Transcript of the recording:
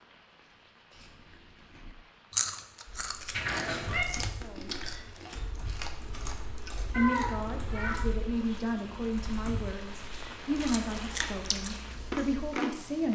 And may God grant that it may be done according to my words, even as I have spoken. For behold, I say